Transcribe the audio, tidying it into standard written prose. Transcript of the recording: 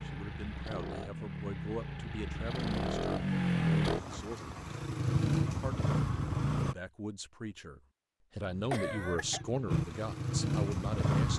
She would have been proud to have her boy grow up to be a traveling minister, a backwoods preacher. Had I known that you were a scorner of the gods, I would not have asked